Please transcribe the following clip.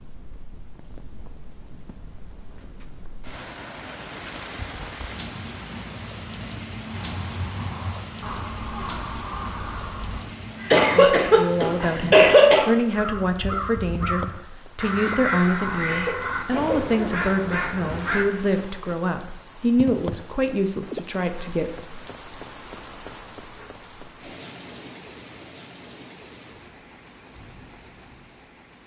Went to school all about him, learning how to watch out for danger, to use their eyes and ears, and all the things a bird must know who would live to grow up. He knew it was quite useless to try to get